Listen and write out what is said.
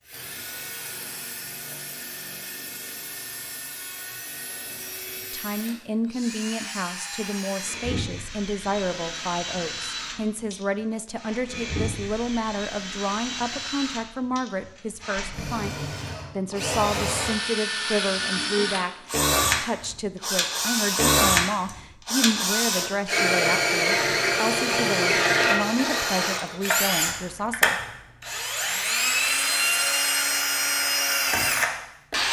Tiny, inconvenient house to the more spacious and desirable Five Oaks. Hence his readiness to undertake this little matter of drawing up a contract for Margaret, his first client. Spencer saw the sensitive quiver and drew back, touched to the quick. I heard you tell Ma you didn't wear the dress you laid out for you. Elsie to Willie, allow me the pleasure of refilling your saucer.